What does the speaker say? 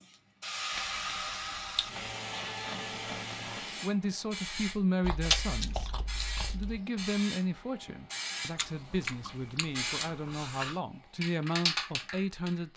When these sort of people marry their sons, do they give them any fortune? Transacted business with me for I don't know how long, to the amount of $800,000.